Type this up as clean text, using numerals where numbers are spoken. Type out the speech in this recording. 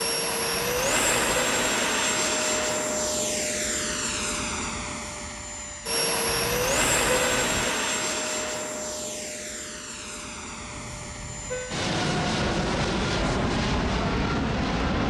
(no speech)